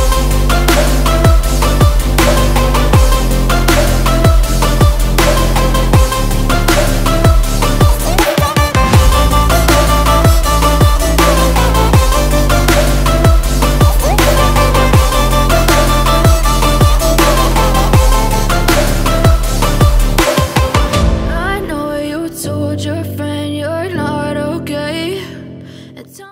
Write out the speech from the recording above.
Your friend, you're not okay.